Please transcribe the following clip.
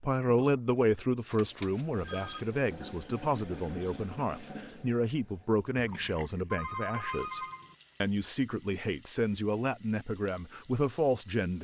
Pyro led the way through the first room, where a basket of eggs was deposited on the open hearth, near a heap of broken eggshells and a bank of ashes. "And you secretly hate" sends you a Latin epigram with a false gender.